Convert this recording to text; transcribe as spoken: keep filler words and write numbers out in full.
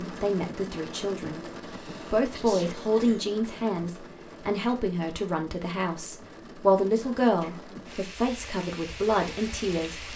they met the three children, both boys holding Jean's hands and helping her to run to the house, while the little girl, her face covered with blood and tears,